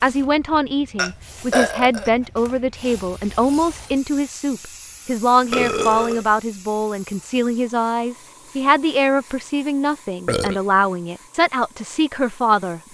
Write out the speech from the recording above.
As he went on eating, with his head bent over the table and almost into his soup, his long hair falling about his bowl and concealing his eyes, he had the air of perceiving nothing and allowing it. Set out to seek her father,